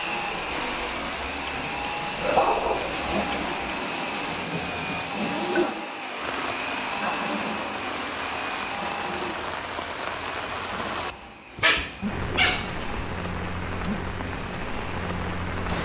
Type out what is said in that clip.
(no speech)